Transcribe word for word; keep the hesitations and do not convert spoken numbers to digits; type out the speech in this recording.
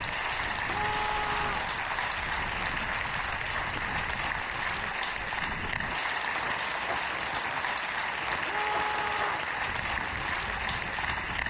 (no speech)